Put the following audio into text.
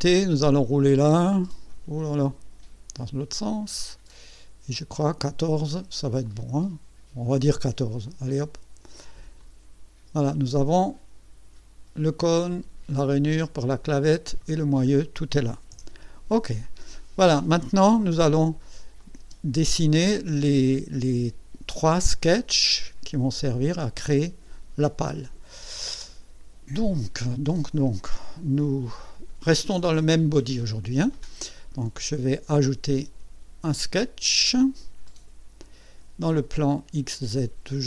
T, nous allons rouler là. Oh là là, dans l'autre sens. Et je crois 14, ça va être bon. Hein. On va dire 14. Allez hop. Voilà, nous avons le cône, la rainure par la clavette et le moyeu, tout est là. Ok. Voilà, maintenant nous allons dessiner les 3 sketchs qui vont servir à créer la pale. Donc, nous restons dans le même body aujourd'hui. Hein. Donc, je vais ajouter un sketch dans le plan XZ toujours.